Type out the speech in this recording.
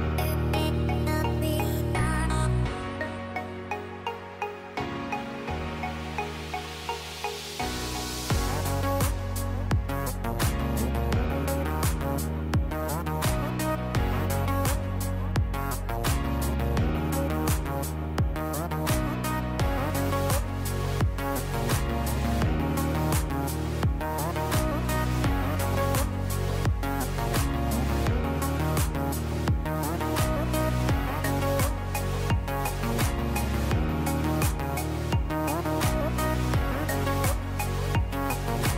(no speech)